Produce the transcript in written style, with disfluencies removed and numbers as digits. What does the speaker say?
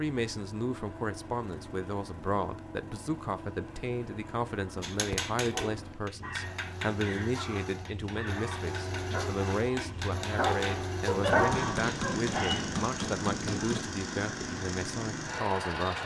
Freemasons knew from correspondence with those abroad that Bezukov had obtained the confidence of many highly placed persons, had been initiated into many mysteries, had been raised to a higher grade, and was bringing back with him much that might conduce to the advantage of the Masonic cause in Russia.